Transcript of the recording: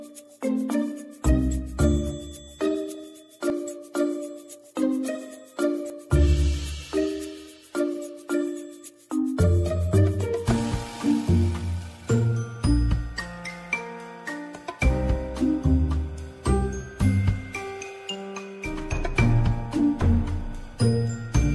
(no speech)